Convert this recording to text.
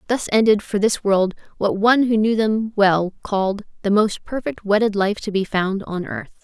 Thus ended for this world what one who knew them well called the most perfect wedded life to be found on earth.